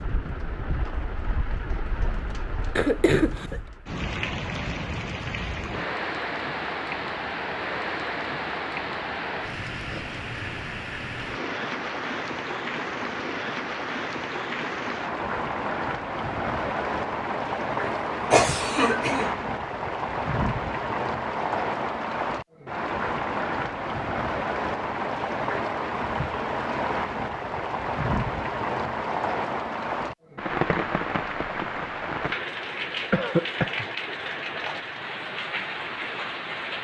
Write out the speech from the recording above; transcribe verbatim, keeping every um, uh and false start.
(no speech)